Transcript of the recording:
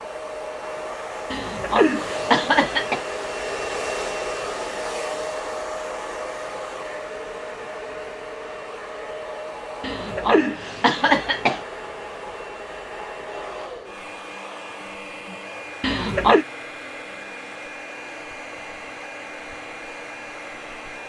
(no speech)